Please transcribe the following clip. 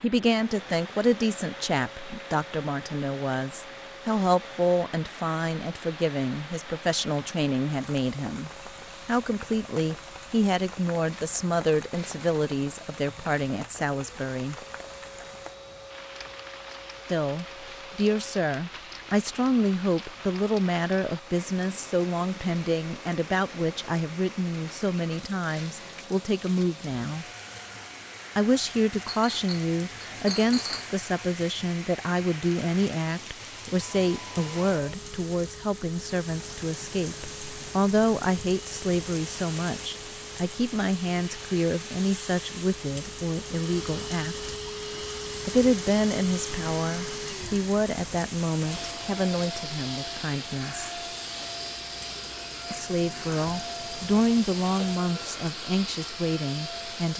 He began to think what a decent chap Dr. Martineau was, how helpful and fine and forgiving his professional training had made him, how completely he had ignored the smothered incivilities of their parting at Salisbury. Still, dear sir, I strongly hope the little matter of business so long pending, and about which I have written you so many times, will take a move now. I wish here to caution you against the supposition that I would do any act or say a word towards helping servants to escape. Although I hate slavery so much, I keep my hands clear of any such wicked or illegal act. If it had been in his power, he would at that moment have anointed him with kindness. A slave girl, during the long months of anxious waiting and